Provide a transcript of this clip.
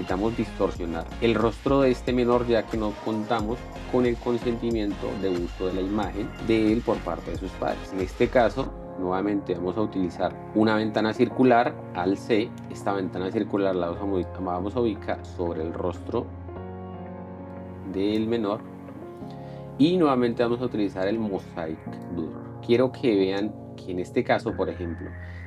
necesitamos distorsionar el rostro de este menor, ya que no contamos con el consentimiento de uso de la imagen de él por parte de sus padres. En este caso, nuevamente vamos a utilizar una ventana circular al C. Esta ventana circular la vamos a ubicar sobre el rostro del menor y nuevamente vamos a utilizar el Mosaic Blur. Quiero que vean que en este caso, por ejemplo,